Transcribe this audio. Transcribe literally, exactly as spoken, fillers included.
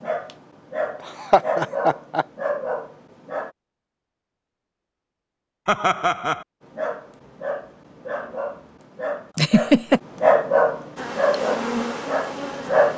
(no speech)